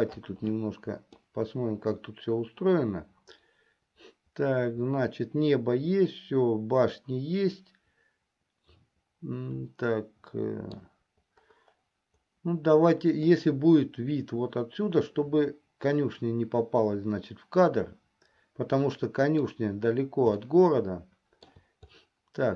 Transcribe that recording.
Давайте тут немножко посмотрим, как тут все устроено. Так, значит, небо есть, все, башни есть. Так, ну давайте, если будет вид вот отсюда, чтобы конюшня не попалась, значит, в кадр, потому что конюшня далеко от города. Так,